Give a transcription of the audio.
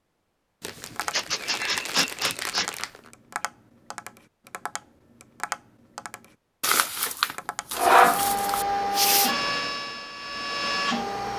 (no speech)